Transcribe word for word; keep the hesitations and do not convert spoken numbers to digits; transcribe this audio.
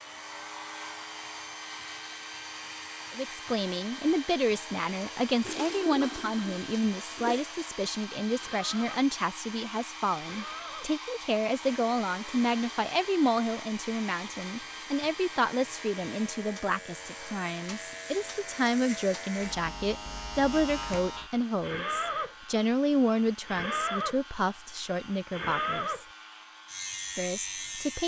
of exclaiming, in the bitterest manner, against every one upon whom even the slightest suspicion of indiscretion or unchastity has fallen, taking care as they go along to magnify every molehill into a mountain, and every thoughtless freedom into the blackest of crimes. It is the time of jerkin or jacket, doublet or coat, and hose, generally worn with trunks which were puffed short knickerbockers. First, to paint